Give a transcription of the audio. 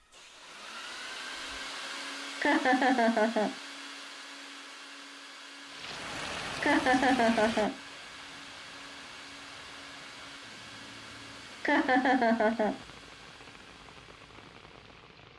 (no speech)